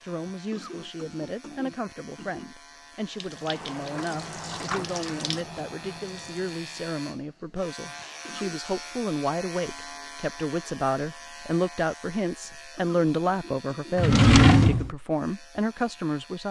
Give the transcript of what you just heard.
Jerome was useful, she admitted, and a comfortable friend, and she would have liked him well enough if he would only omit that ridiculous yearly ceremony of proposal. She was hopeful and wide awake, kept her wits about her, and looked out for hints, and learned to laugh over her failures. She could perform, and her customers were